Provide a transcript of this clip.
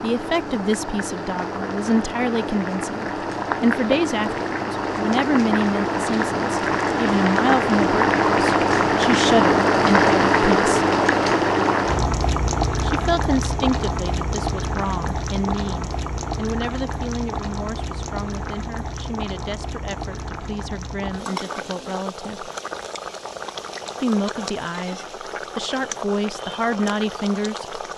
The effect of this piece of dogma was entirely convincing, and for days afterwards, whenever Minnie met the Simpsons, even a mile from the birdhouse, she shuddered and held peace. She felt instinctively that this was wrong and mean, and whenever the feeling of remorse was strong within her, she made a desperate effort to please her grim and difficult relative. The look of the eyes, the sharp voice, the hard, knotty fingers,